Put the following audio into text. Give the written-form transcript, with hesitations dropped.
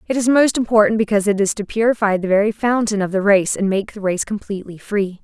It is most important because it is to purify the very fountain of the race and make the race completely free.